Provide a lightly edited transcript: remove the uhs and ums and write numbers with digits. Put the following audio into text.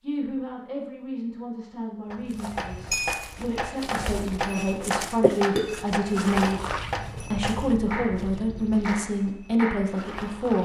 You who have every reason to understand my reasoning will accept the statement I make as frankly as it is made. According to Hall, I don't remember seeing any place like it before.